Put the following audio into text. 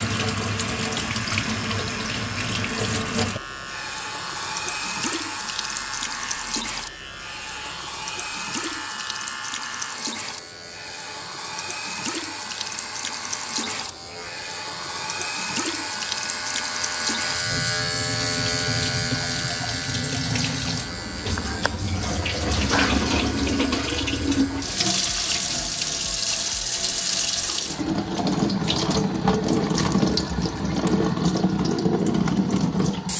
(no speech)